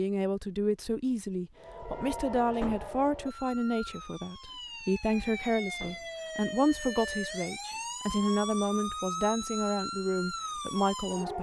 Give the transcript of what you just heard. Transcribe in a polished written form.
being able to do it so easily, but Mr. Darling had far too fine a nature for that. He thanked her carelessly, and once forgot his rage, and in another moment was dancing around the room with Michael on his back.